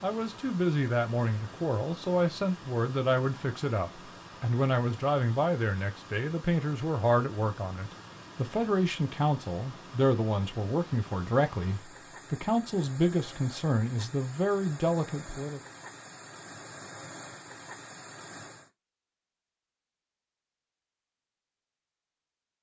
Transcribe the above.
I was too busy that morning to quarrel, so I sent word that I would fix it up, and when I was driving by there next day the painters were hard at work on it. The Federation Council, they're the ones we're working for directly, the Council's biggest concern is the very delicate political...